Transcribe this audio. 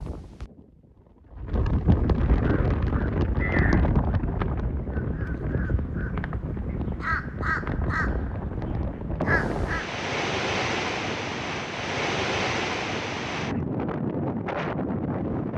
(no speech)